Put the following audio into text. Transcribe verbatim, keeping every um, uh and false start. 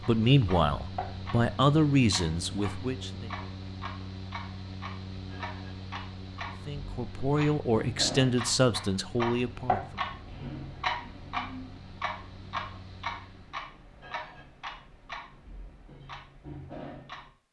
but meanwhile, by other reasons with which they think corporeal or extended substance wholly apart from